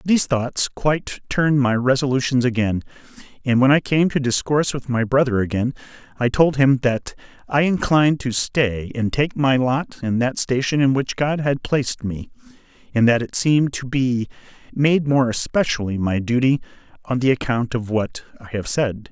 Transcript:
These thoughts quite turned my resolutions again, and when I came to discourse with my brother again, I told him that I inclined to stay and take my lot in that station in which God had placed me, and that it seemed to be made more especially my duty on the account of what I have said.